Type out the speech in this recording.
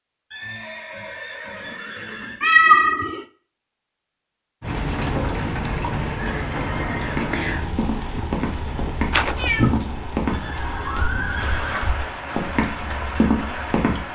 (no speech)